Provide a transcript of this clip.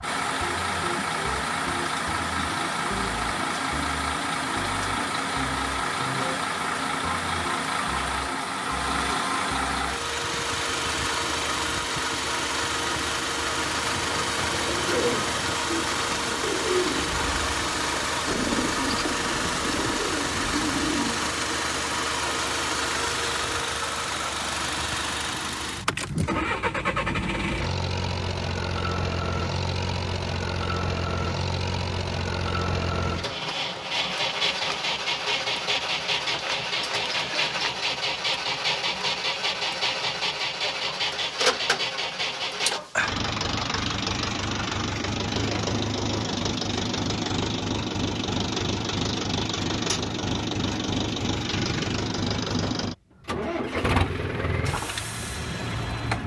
(no speech)